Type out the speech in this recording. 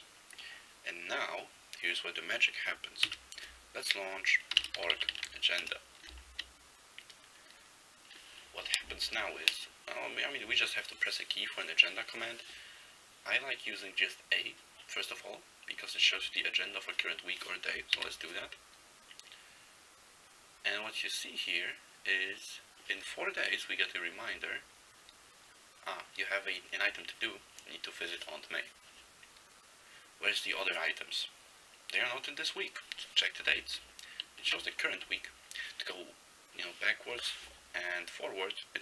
And now, here's where the magic happens. Let's launch org agenda. What happens now is, we just have to press a key for an agenda command. I like using just A, first of all, because it shows you the agenda for current week or day, so let's do that. And what you see here is, in 4 days we get a reminder, you have an item to do, you need to visit Aunt May. Where's the other items? They are not in this week, so check the dates. It shows the current week. To go backwards and forward, it